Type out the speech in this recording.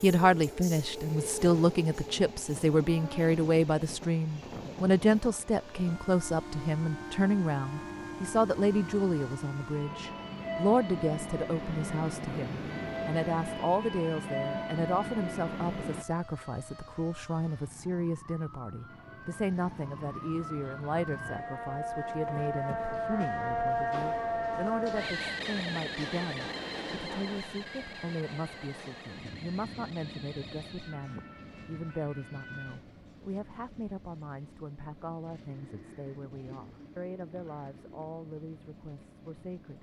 He had hardly finished and was still looking at the chips as they were being carried away by the stream, when a gentle step came close up to him, and turning round, he saw that Lady Julia was on the bridge. Lord De Guest had opened his house to him, and had asked all the Dales there, and had offered himself up as a sacrifice at the cruel shrine of a serious dinner party, to say nothing of that easier and lighter sacrifice which he had made in a pecuniary point of view, in order that this thing might be done. But to tell you a secret, only it must be a secret. You must not mention it or guess with Manny. Even Belle does not know. We have half made up our minds to unpack all our things and stay where we are. The period of their lives, all Lily's requests were sacred.